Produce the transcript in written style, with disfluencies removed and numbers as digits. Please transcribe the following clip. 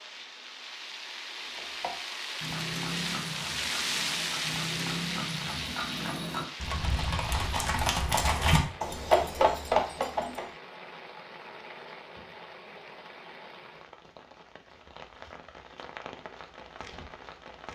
(no speech)